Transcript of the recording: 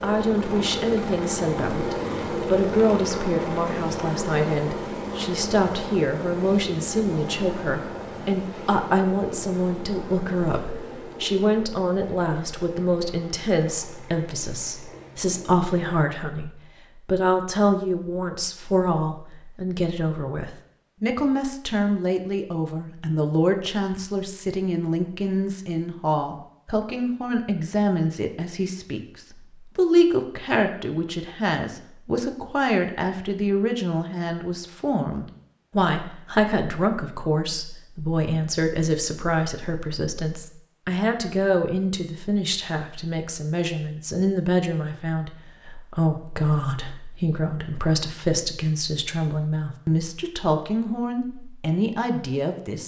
"I don't wish anything said about it, but a girl disappeared from our house last night and " She stopped here, her emotion seeming to choke her. "And I want some one to look her up," she went on at last with the most intense emphasis. "This is awfully hard, honey, but I'll tell you once for all and get it over with." Michaelmas term lately over, and the Lord Chancellor sitting in Lincoln's Inn Hall. Tulkinghorn examines it as he speaks. The legal character which it has was acquired after the original hand was formed. "Why, I got drunk, of course," the boy answered, as if surprised at her persistence. "I had to go into the finished half to make some measurements, and in the bedroom I found oh, God!" he groaned, and pressed a fist against his trembling mouth. "Mr. Tulkinghorn, any idea of this?